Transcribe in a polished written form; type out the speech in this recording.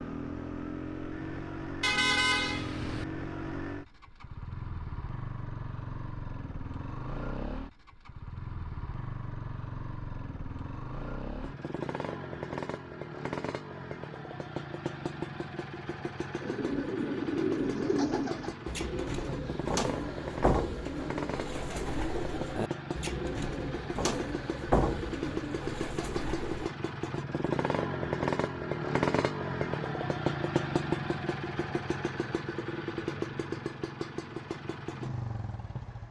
(no speech)